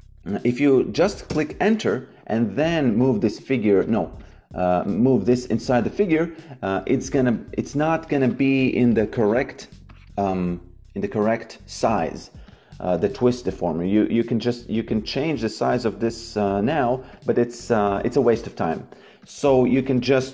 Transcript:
if you just click enter and then move this figure, move this inside the figure, it's not gonna be in the correct size, the twist deformer. You can change the size of this now, but it's a waste of time. So you can just